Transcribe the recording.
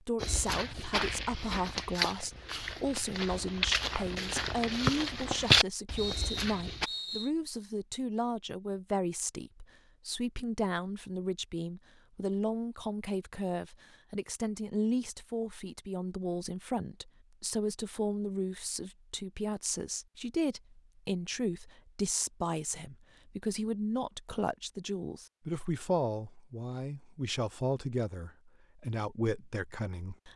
door itself had its upper half of glass, also lozenge panes, a removable shutter secured it at night. The roofs of the two larger were very steep, sweeping down from the ridge beam with a long concave curve and extending at least 4 feet beyond the walls in front, so as to form the roofs of 2 piazzas. She did, in truth, despise him, because he would not clutch the jewels. But if we fall, why, we shall fall together, and outwit their cunning.